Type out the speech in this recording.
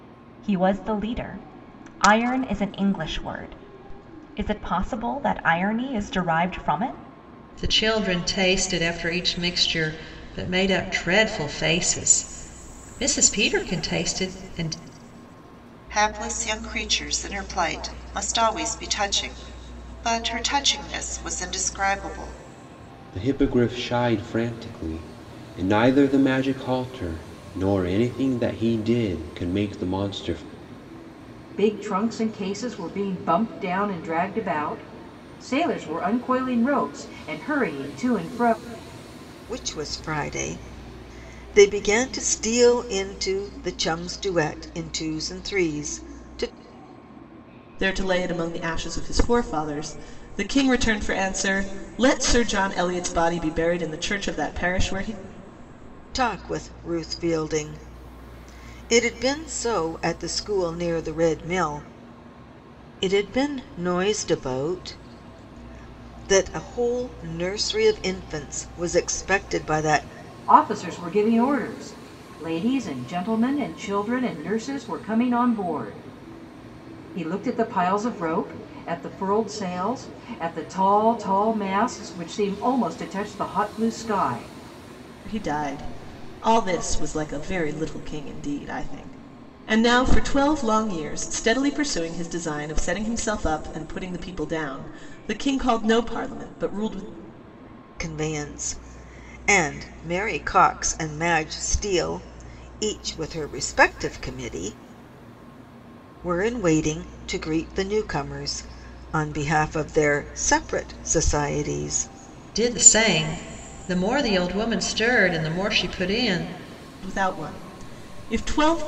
He was the leader. Iron is an English word. Is it possible that irony is derived from it? The children tasted after each mixture, but made up dreadful faces. Mrs. Peterkin tasted, and hapless young creatures in her plight must always be touching, but her touchingness was indescribable. The hippogriff shied frantically, and neither the magic halter nor anything that he did could make the monster. Big trunks and cases were being bumped down and dragged about. Sailors were uncoiling ropes and hurrying to and fro. Which was Friday. They began to steal into the chums' duet in 2s and 3s. There to lay it among the ashes of his forefathers, the king returned for answer, "Let Sir John Eliot's body be buried in the church of that parish where he..." Talk with Ruth Fielding. It had been so at the school near the Red Mill. It had been noised about that a whole nursery of infants was expected by that. Officers were giving orders. Ladies and gentlemen and children and nurses were coming on board. He looked at the piles of rope, at the furled sails, at the tall, tall masts which seemed almost to touch the hot blue sky. He died. All this was like a very little king indeed, I think. And now for 12 long years, steadily pursuing his design of setting himself up and putting the people down, the king called no parliament, but ruled with conveyance. And Mary Cox and Madge Steele, each with her respective committee, were in waiting to greet the newcomers on behalf of their separate societies. Did the saying, the more the old woman stirred and the more she put in. Without one. If 12